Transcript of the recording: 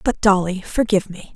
But Dolly, forgive me.